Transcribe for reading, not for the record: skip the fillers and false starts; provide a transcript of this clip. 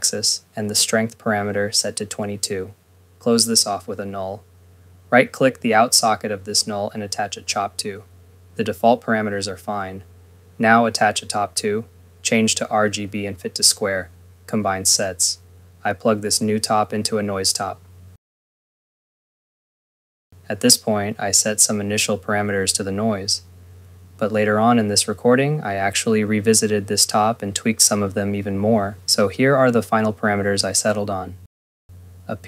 axis and the strength parameter set to 22. Close this off with a null. Right-click the out socket of this null and attach a chop 2. The default parameters are fine. Now attach a top 2, change to RGB and fit to square, combine sets. I plug this new top into a noise top. At this point, I set some initial parameters to the noise. But later on in this recording, I actually revisited this top and tweaked some of them even more, so here are the final parameters I settled on. A